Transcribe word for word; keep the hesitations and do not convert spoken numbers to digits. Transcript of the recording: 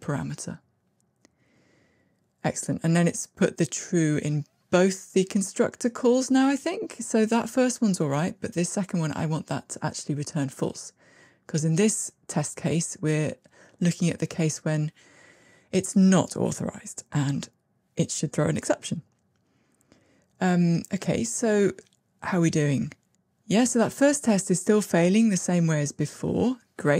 parameter. Excellent. And then it's put the true in both the constructor calls now, I think. So that first one's all right, but this second one, I want that to actually return false. Because in this test case, we're looking at the case when it's not authorized and it should throw an exception. Um, okay, so how are we doing? Yeah, so that first test is still failing the same way as before. Great.